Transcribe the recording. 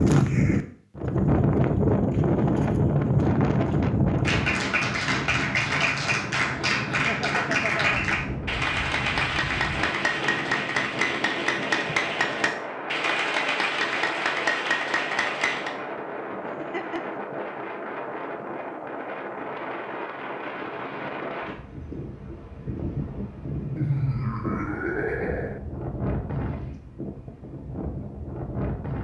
(no speech)